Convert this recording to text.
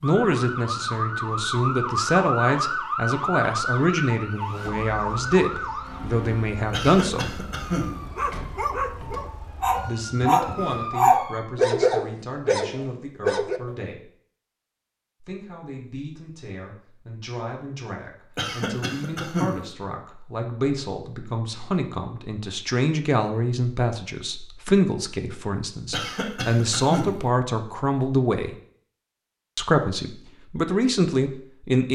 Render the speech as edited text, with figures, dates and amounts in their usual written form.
Nor is it necessary to assume that the satellites as a class originated in the way ours did, though they may have done so. This minute quantity represents the retardation of the Earth per day. Think how they beat and tear and drive and drag until even the hardest rock, like basalt, becomes honeycombed into strange galleries and passages, Fingal's Cave for instance, and the softer parts are crumbled away. Discrepancy. But recently, in